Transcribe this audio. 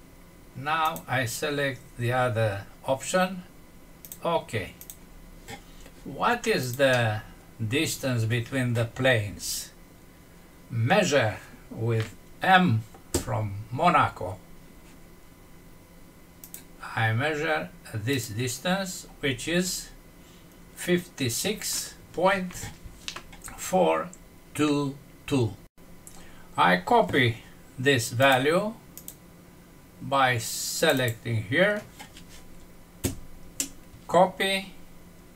Now I select the other option. OK. What is the distance between the planes? Measure with M from Monaco. I measure this distance, which is 56.422. I copy this value by selecting here, copy,